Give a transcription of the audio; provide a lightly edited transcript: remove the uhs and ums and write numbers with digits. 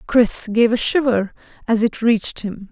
Chris gave a shiver as it reached him.